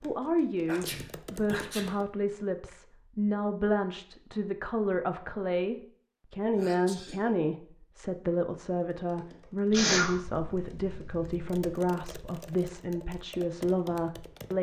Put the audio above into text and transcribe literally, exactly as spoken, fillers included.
Who are you? burst from Hartley's lips, now blanched to the color of clay. Canny, man, canny, said the little servitor, relieving himself with difficulty from the grasp of this impetuous lover.